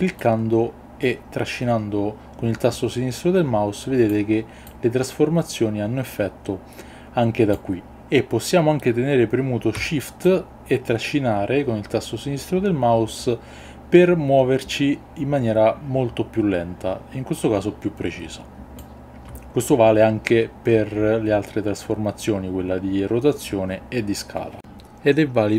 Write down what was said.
cliccando e trascinando con il tasto sinistro del mouse vedete che le trasformazioni hanno effetto anche da qui, e possiamo anche tenere premuto Shift e trascinare con il tasto sinistro del mouse per muoverci in maniera molto più lenta e in questo caso più precisa. Questo vale anche per le altre trasformazioni, quella di rotazione e di scala, ed è valido